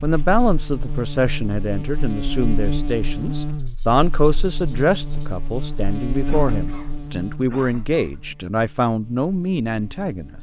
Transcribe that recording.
When the balance of the procession had entered and assumed their stations, Don Cosus addressed the couple standing before him. We were engaged, and I found no mean antagonist.